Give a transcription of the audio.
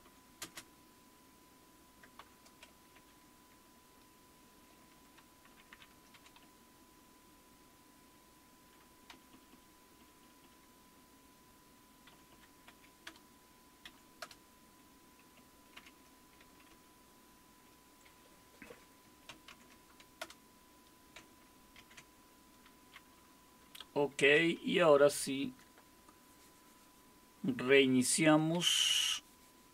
Ok, y ahora sí reiniciamos